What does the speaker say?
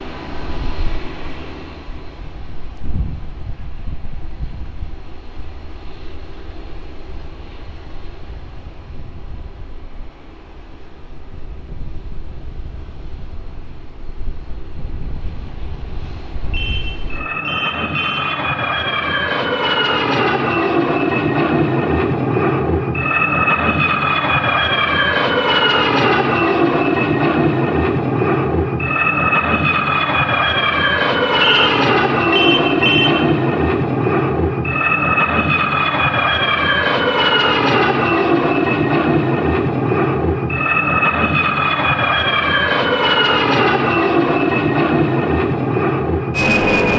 (no speech)